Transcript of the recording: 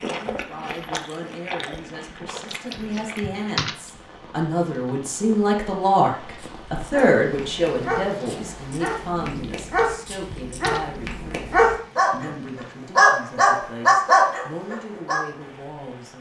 5 would run errands as persistently as the ants. Another would sing like the lark. A third would show a devil's innate fondness for stoking the fiery flame. Remembering the conditions of the place, nor to the way the walls